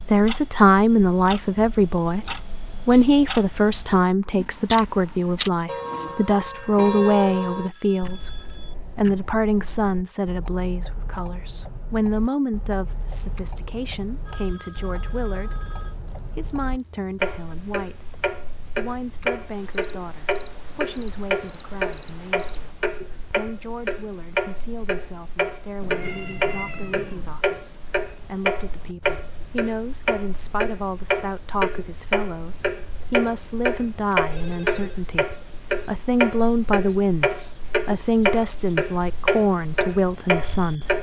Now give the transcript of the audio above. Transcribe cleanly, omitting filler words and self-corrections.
There is a time in the life of every boy when he for the first time takes the backward view of life. The dust rolled away over the fields, and the departing sun set it ablaze with colors. When the moment of sophistication came to George Willard, his mind turned to Helen White, the Winesburg banker's daughter. Pushing his way through the crowd to Main Street, young George Willard concealed himself in the stairway leading to Dr. Lincoln's office and looked at the people. He knows that in spite of all the stout talk of his fellows, he must live and die in uncertainty, a thing blown by the winds, a thing destined like corn to wilt in the sun.